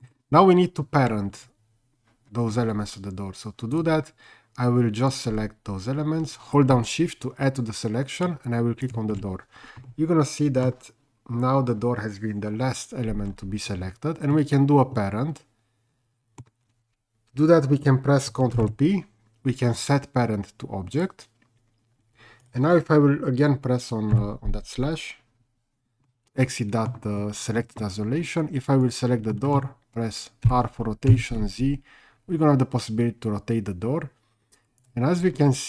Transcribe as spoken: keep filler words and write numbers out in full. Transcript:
Now we need to parent those elements to the door. So to do that, I will just select those elements, hold down shift to add to the selection, and I will click on the door. You're gonna see that now the door has been the last element to be selected, and we can do a parent. To do that, we can press control P, we can set parent to object. And now if I will again press on, uh, on that slash, exit that uh, selected isolation, if I will select the door, press R for rotation, Z, we're gonna have the possibility to rotate the door. And as we can